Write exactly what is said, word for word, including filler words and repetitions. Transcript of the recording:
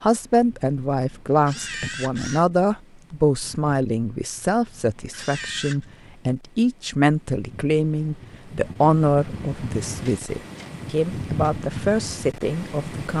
Husband and wife glanced at one another, both smiling with self-satisfaction and each mentally claiming the honor of this visit. Came about the first sitting of the